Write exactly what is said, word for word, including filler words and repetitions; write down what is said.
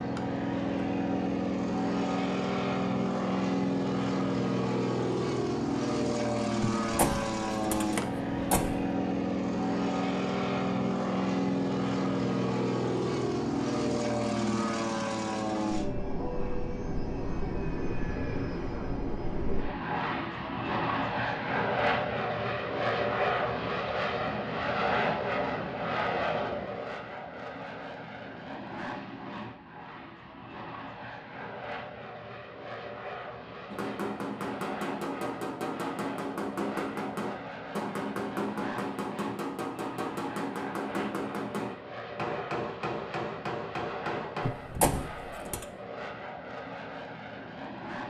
(no speech)